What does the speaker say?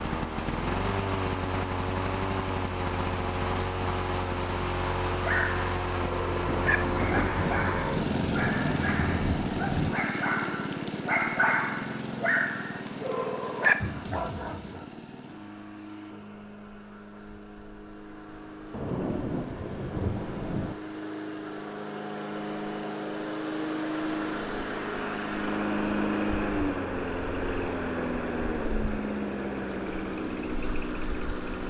(no speech)